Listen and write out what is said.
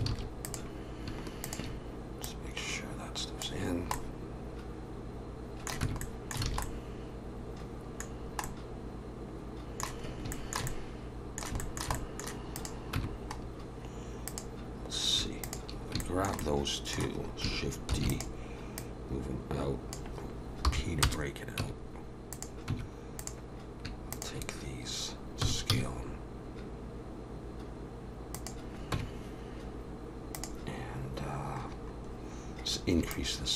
Just make sure that stuff's in. Let's see. Grab those two. Shift D. Move them out. P to break it out. Take these. Scale them. Increase the